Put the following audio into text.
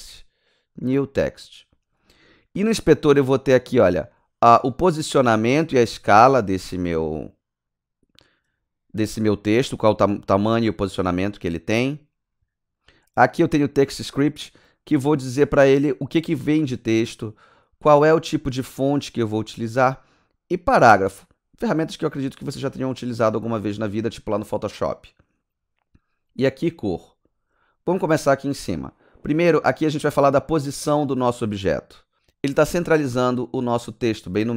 New Text. E no inspetor eu vou ter aqui, olha, o posicionamento e a escala desse meu texto, qual o tamanho e o posicionamento que ele tem. Aqui eu tenho o text script, que vou dizer para ele o que vem de texto, qual é o tipo de fonte que eu vou utilizar, e parágrafo. Ferramentas que eu acredito que vocês já tenham utilizado alguma vez na vida, tipo lá no Photoshop. E aqui, cor. Vamos começar aqui em cima. Primeiro, aqui a gente vai falar da posição do nosso objeto. Ele está centralizando o nosso texto bem no